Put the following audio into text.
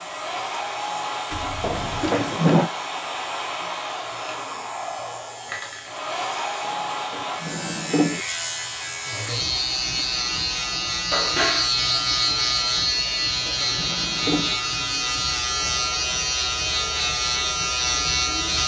(no speech)